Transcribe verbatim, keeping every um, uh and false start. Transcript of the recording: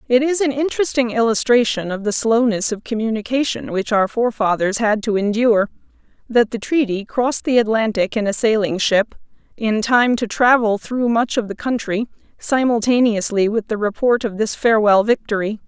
It is an interesting illustration of the slowness of communication which our forefathers had to endure, that the treaty crossed the Atlantic in a sailing ship, in time to travel through much of the country, simultaneously with the report of this farewell victory.